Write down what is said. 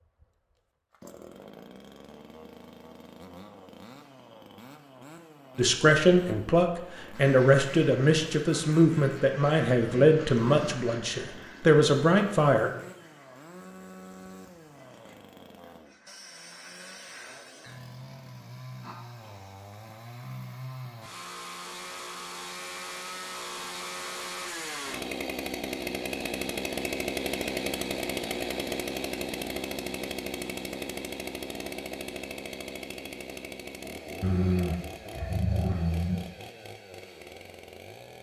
Discretion and pluck, and arrested a mischievous movement that might have led to much bloodshed. There was a bright fire.